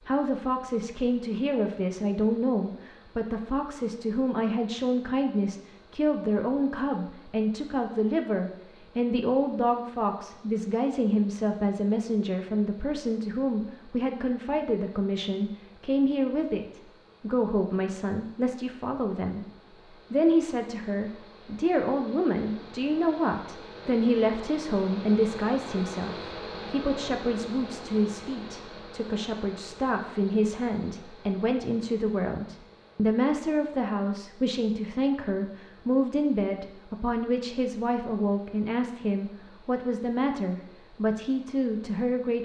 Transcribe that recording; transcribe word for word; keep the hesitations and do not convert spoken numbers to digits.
How the foxes came to hear of this I don't know, but the foxes to whom I had shown kindness killed their own cub and took out the liver, and the old dog fox, disguising himself as a messenger from the person to whom we had confided the commission, came here with it. Go, Hope, my son, lest you follow them." Then he said to her, "Dear old woman, do you know what?" Then he left his home and disguised himself. He put shepherd's boots to his feet, took a shepherd's staff in his hand, and went into the world. The master of the house, wishing to thank her, moved in bed, upon which his wife awoke and asked him what was the matter, but he too, to her great